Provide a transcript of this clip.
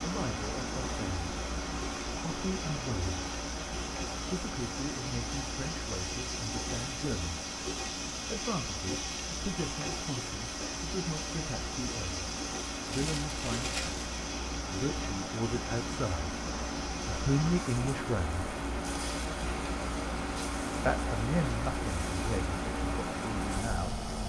Arrival at Ostend. Coffee and roads. Difficulty in making French writers understand German. Advantages: possessing conscience that does not protect the own. Villain finds virtue ordered outside. A homely English grammar. That's a mere nothing compared with what we're doing now.